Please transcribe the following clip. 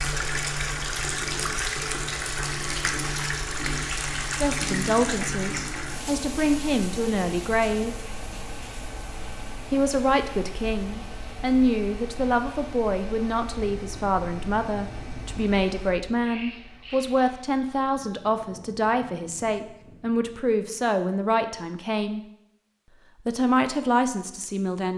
Just indulgences, as to bring him to an early grave. He was a right good king, and knew that the love of a boy who would not leave his father and mother to be made a great man was worth 10,000 offers to die for his sake, and would prove so when the right time came. That I might have license to see Mildendo